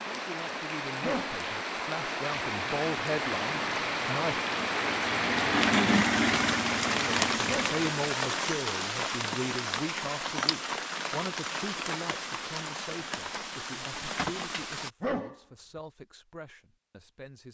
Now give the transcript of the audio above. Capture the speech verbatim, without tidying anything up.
Anything like to read a newspaper splashed out in bold headlines, nice. Same old material you have been reading week after week. One of the chief delights of conversation is the opportunity it affords for self-expression. Spends his